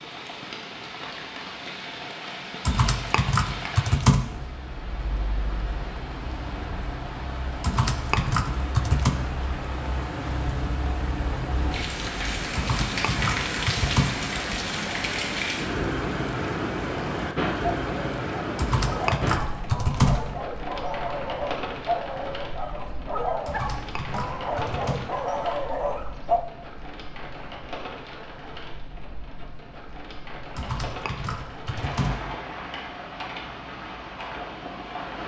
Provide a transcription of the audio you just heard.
(no speech)